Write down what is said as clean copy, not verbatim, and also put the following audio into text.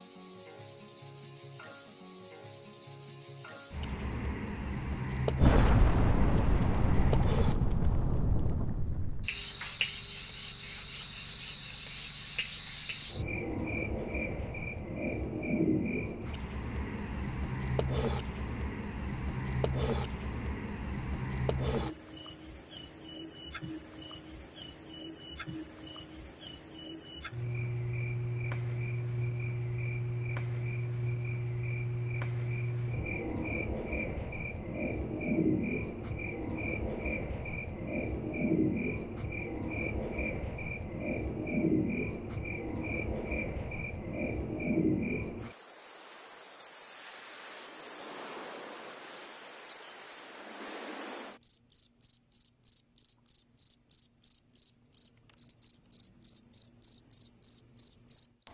(no speech)